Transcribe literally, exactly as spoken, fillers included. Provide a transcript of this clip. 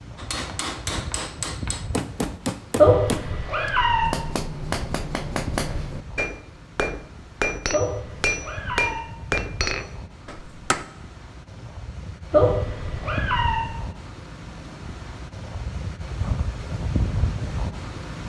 Oh. Oh. Oh.